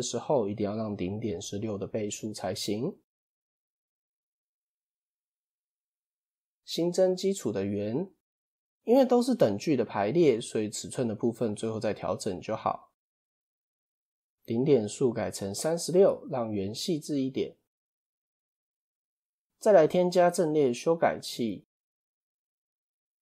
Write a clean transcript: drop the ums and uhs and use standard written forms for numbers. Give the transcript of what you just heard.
这时候一定要让顶点是6的倍数才行。新增基础的圆，因为都是等距的排列，所以尺寸的部分最后再调整就好。顶点数改成36，让圆细致一点。再来添加阵列修改器，